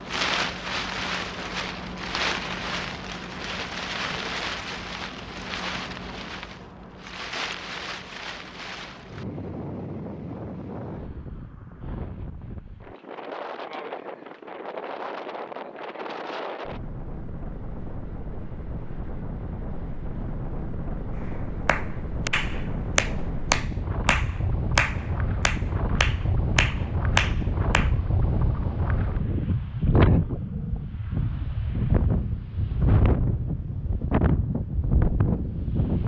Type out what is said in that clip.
(no speech)